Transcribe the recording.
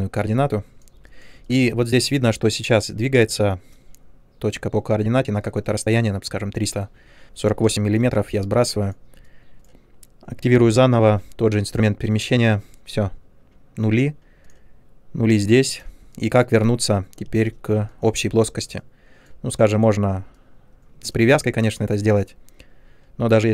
координату. И вот здесь видно, что сейчас двигается точка по координате на какое-то расстояние, скажем, 348 миллиметров. Я сбрасываю. Активирую заново тот же инструмент перемещения. Все. Нули. Нули здесь. И как вернуться теперь к общей плоскости? Ну, скажем, можно с привязкой, конечно, это сделать. Но даже